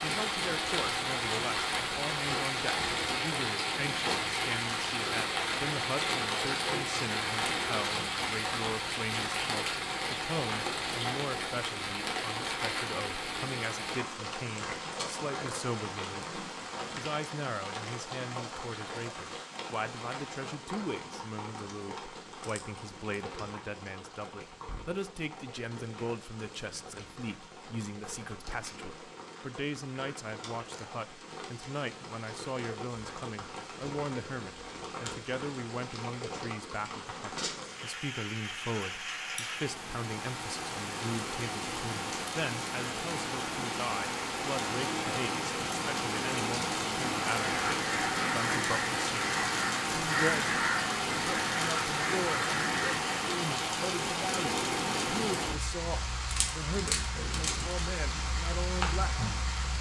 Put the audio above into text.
held to their course, nevertheless, with all hands on deck, eagerly anxious to scan and see that, from the hut where the 13 sinners went to hell in a great roar of flaming smoke, the tone, and more especially the unexpected oath, coming as it did from Cain, slightly sobered Lily. His eyes narrowed, and his hand moved toward his rapier. "Why divide the treasure 2 ways?" murmured Leloup, wiping his blade upon the dead man's doublet. "Let us take the gems and gold from their chests and flee, using the secret passageway. For days and nights I have watched the hut, and tonight, when I saw your villains coming, I warned the hermit, and together we went among the trees back of the hut." The speaker leaned forward, his fist pounding emphasis on the glued table between them. Then, as the telescope to his eye, blood raked the haze, expecting at any moment to turn the battery on. Guns above the sea. "Dead! Up the floor! What is the valley? I saw the hermit, a tall man, not all in black.